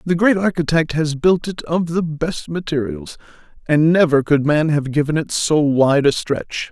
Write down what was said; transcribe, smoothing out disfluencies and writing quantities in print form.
The great architect has built it of the best materials, and never could man have given it so wide a stretch.